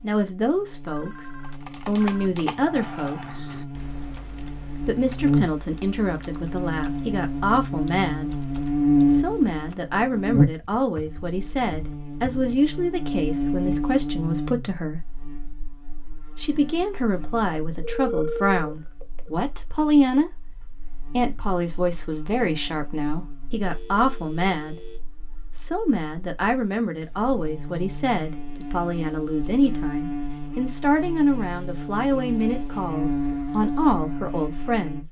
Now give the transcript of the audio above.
Now, if those folks only knew the other folks—" But Mr. Pendleton interrupted with a laugh. He got awful mad. So mad that I remembered it always what he said, as was usually the case when this question was put to her. She began her reply with a troubled frown. "What, Pollyanna?" Aunt Polly's voice was very sharp now. He got awful mad. So mad that I remembered it always what he said. Did Pollyanna lose any time in starting on a round of flyaway minute calls on all her old friends?